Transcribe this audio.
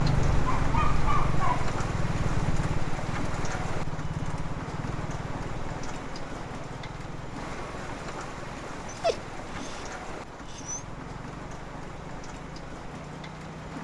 (no speech)